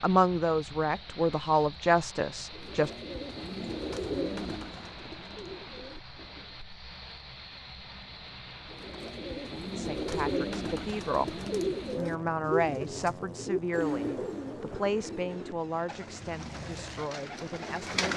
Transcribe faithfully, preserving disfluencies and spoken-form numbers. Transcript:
Among those wrecked were the Hall of Justice, just Saint Patrick's Cathedral, near Monterey, suffered severely, the place being to a large extent destroyed, with an estimated